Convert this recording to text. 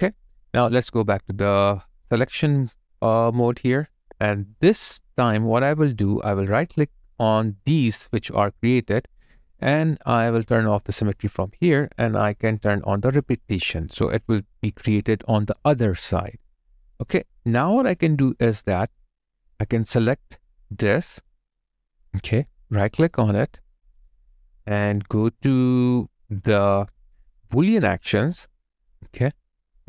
Okay, now let's go back to the selection mode here. And this time what I will do, I will right click on these which are created, and I will turn off the symmetry from here, and I can turn on the repetition. So it will be created on the other side. Okay, now what I can do is that I can select this. Okay, right click on it and go to the Boolean actions. Okay,